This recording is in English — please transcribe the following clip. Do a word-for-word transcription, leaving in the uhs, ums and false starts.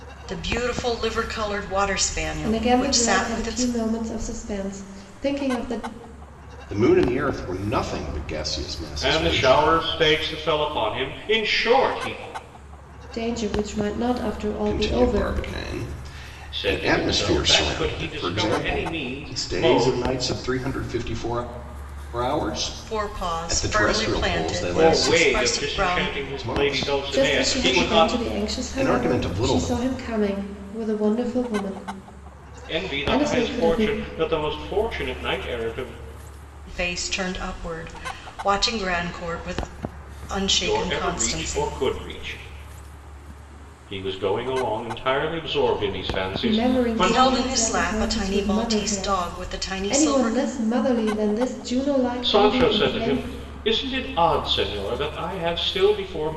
The beautiful liver-colored water spaniel, and again which sat with its... a few moments of suspense, thinking of the... The moon and the earth were nothing but gaseous masses. And the shower of steaks that fell upon him. In short, he... Danger which might not, after all, be over. Barbicane. An atmosphere surrounded, for example, its days and nights of three hundred fifty-four hours. Four paws, at the terrestrial poles, they last way of disenchanting his lady Dulcinea. Just as she had begun to be anxious, however, she saw him coming with a wonderful woman. Envy the highest fortune that the most fortunate knight errant of... Face turned upward, watching Grandcourt with unshaken constancy. Or could reach. He was going along entirely absorbed in these fancies. He held in his lap a tiny Maltese dog with a tiny silver... Anyone less motherly than this Juno-like... Sancho said to him, "Isn't it odd, Senor, that I have still before